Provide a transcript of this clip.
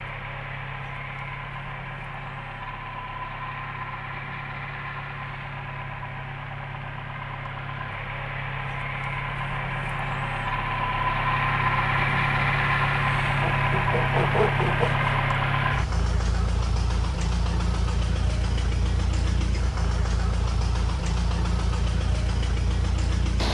(no speech)